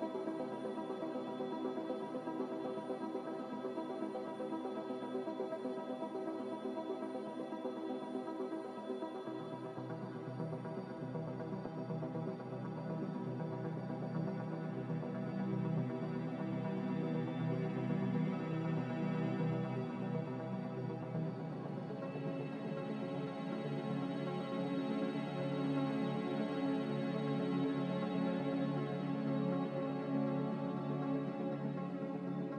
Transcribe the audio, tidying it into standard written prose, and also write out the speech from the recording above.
(no speech)